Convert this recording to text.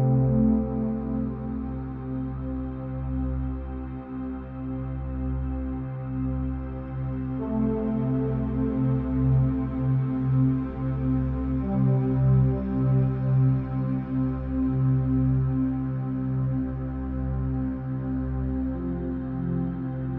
(no speech)